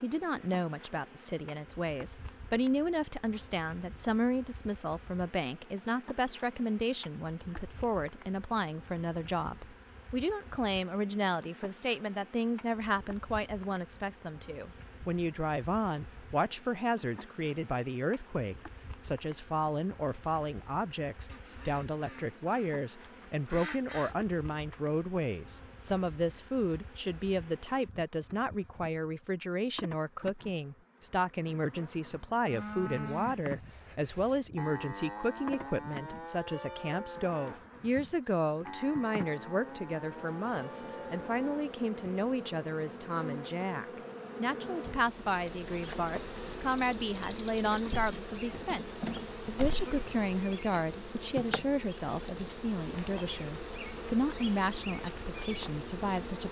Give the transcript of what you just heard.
He did not know much about the city and its ways, but he knew enough to understand that summary dismissal from a bank is not the best recommendation one can put forward in applying for another job. We do not claim originality for the statement that things never happen quite as one expects them to. When you drive on, watch for hazards created by the earthquake, such as fallen or falling objects, downed electric wires, and broken or undermined roadways. Some of this food should be of the type that does not require refrigeration or cooking. Stock an emergency supply of food and water, as well as emergency cooking equipment such as a camp stove. Years ago, 2 miners worked together for months and finally came to know each other as Tom and Jack. Naturally, to pacify the aggrieved Bart, Comrade Behat laid on regardless of the expense. The wish of procuring her regard, which she had assured herself of his feeling in Derbyshire, could not in rational expectation survive such a